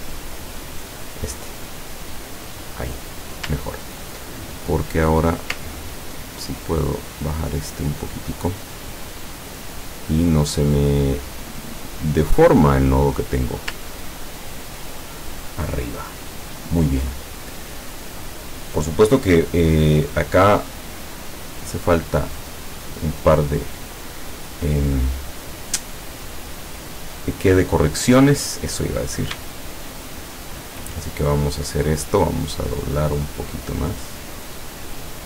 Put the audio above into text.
ahí, mejor, porque ahora sí puedo bajar un poquitico y no se me deforma el nodo que tengo arriba. Muy bien. Por supuesto que acá hace falta un par de correcciones, eso iba a decir. Así que vamos a hacer esto, vamos a doblar un poquito más.